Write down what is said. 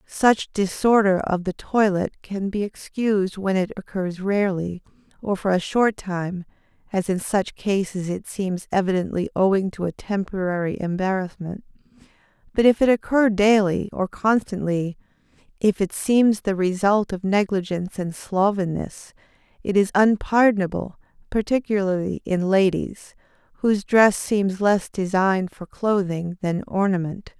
Such disorder of the toilet can be excused when it occurs rarely, or for a short time, as in such cases it seems evidently owing to a temporary embarrassment. But if it occur daily or constantly, if it seems the result of negligence and slovenness, it is unpardonable, particularly in ladies, whose dress seems less designed for clothing than ornament.